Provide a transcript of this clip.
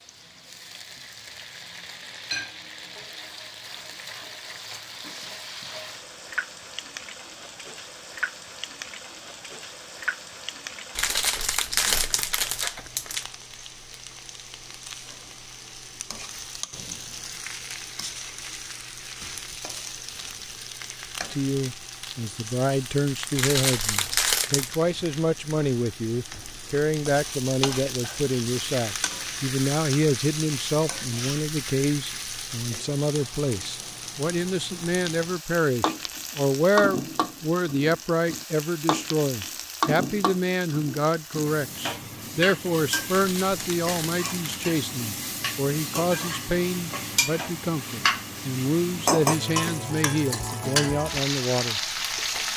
To you as the bride turns to her husband. Take twice as much money with you, carrying back the money that was put in your sack. Even now he has hidden himself in one of the caves or in some other place. What innocent man ever perished, or where were the upright ever destroyed? Happy the man whom God corrects. Therefore spurn not the Almighty's chastening, for he causes pain but to comfort, and wounds that his hands may heal, going out on the water.